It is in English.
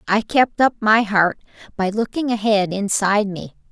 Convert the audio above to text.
I kept up my heart by looking ahead inside me.